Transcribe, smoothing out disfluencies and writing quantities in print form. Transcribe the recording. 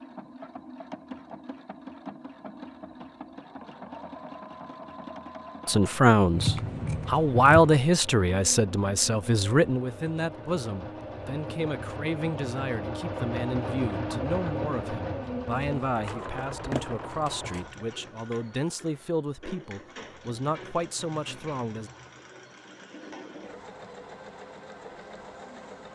And frowns. How wild a history, I said to myself, is written within that bosom. Then came a craving desire to keep the man in view, to know more of him. By and by, he passed into a cross street, which, although densely filled with people, was not quite so much thronged as